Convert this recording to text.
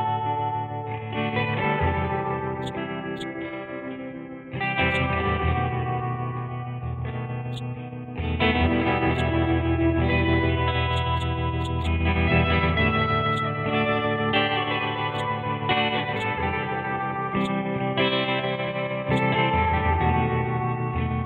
(no speech)